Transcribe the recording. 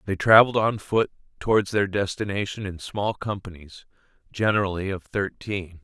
They traveled on foot towards their destination in small companies, generally of 13.